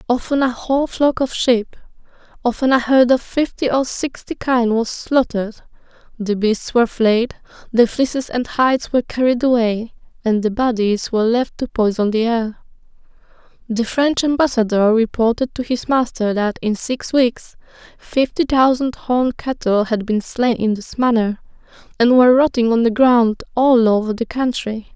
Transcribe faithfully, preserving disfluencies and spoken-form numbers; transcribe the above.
Often a whole flock of sheep, often a herd of fifty or sixty kine was slaughtered. The beasts were flayed, the fleeces and hides were carried away, and the bodies were left to poison the air. The French ambassador reported to his master that in six weeks fifty thousand horned cattle had been slain in this manner, and were rotting on the ground all over the country.